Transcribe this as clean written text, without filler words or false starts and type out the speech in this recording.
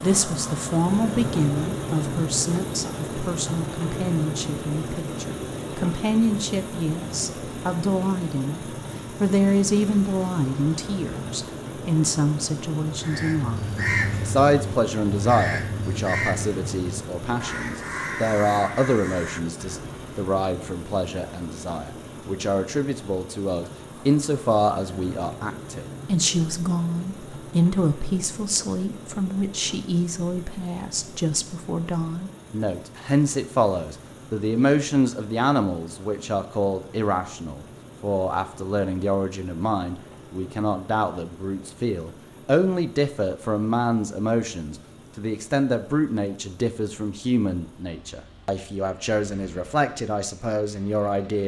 This was the formal beginning of her sense of personal companionship in the picture. Companionship, yes, of delight in it, for there is even delight in tears in some situations in life. Besides pleasure and desire, which are passivities or passions, there are other emotions derived from pleasure and desire, which are attributable to us insofar as we are active. And she was gone into a peaceful sleep from which she easily passed just before dawn. Note, hence it follows that the emotions of the animals, which are called irrational, for after learning the origin of mind, we cannot doubt that brutes feel, only differ from man's emotions to the extent that brute nature differs from human nature. If you have chosen is reflected, I suppose, in your idea